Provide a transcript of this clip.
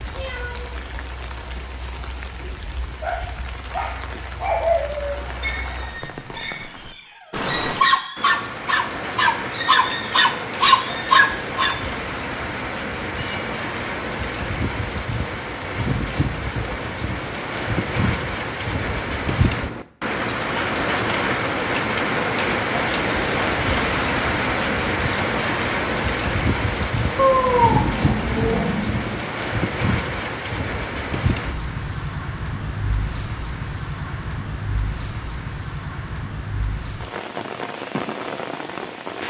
(no speech)